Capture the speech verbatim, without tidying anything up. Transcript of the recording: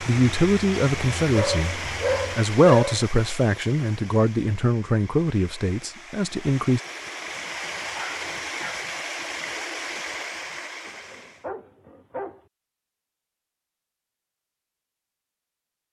The utility of a confederacy, as well to suppress faction and to guard the internal tranquility of states, as to increase